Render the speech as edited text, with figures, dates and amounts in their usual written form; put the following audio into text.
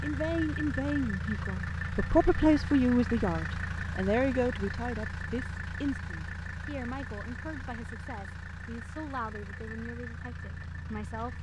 In vain, he cried. The proper place for you is the yard, and there you go to be tied up this instant. Here, Michael, encouraged by his success, breathed so loudly that they were nearly detected. Myself,